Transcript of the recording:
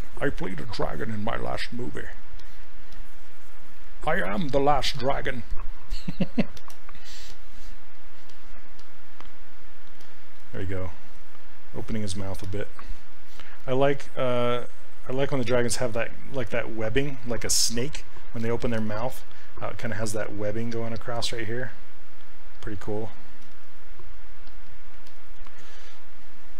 I played a dragon in my last movie. I am the last dragon. There you go. Opening his mouth a bit. I like when the dragons have that, like that webbing, like a snake. When they open their mouth, it kind of has that webbing going across right here. Pretty cool.